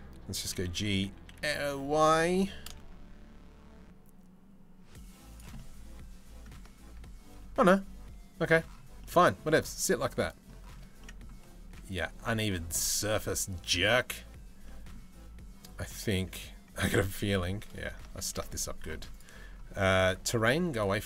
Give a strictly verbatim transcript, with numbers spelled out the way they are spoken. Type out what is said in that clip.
Let's just go G L Y. Oh no. Okay. Fine. Whatever. Sit like that. Yeah. Uneven surface jerk. I think. I got a feeling. Yeah. I stuffed this up good. Uh, terrain. Go away